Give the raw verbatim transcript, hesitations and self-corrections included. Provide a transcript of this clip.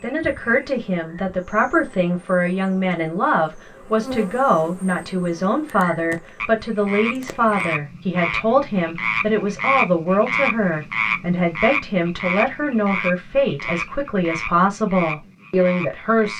Then it occurred to him that the proper thing for a young man in love was to go, not to his own father, but to the lady's father. He had told him that it was all the world to her, and had begged him to let her know her fate as quickly as possible. Feeling that her